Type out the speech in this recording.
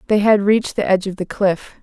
They had reached the edge of the cliff.